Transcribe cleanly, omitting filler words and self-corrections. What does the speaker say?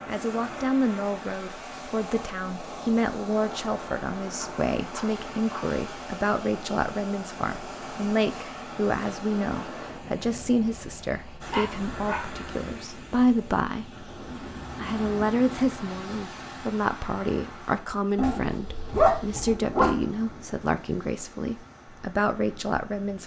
As he walked down the Knoll Road toward the town, he met Lord Chelford on his way to make inquiry about Rachel at Redmond's farm, and Lake, who, as we know, had just seen his sister, gave him all particulars. By the by, I had a letter this morning from that party, our common friend, Mr. Deputy, you know, said Larkin gracefully. About Rachel at Redmond's